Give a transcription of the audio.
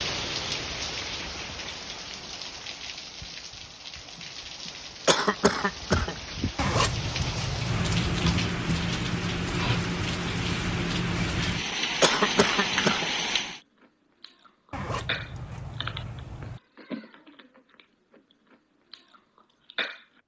(no speech)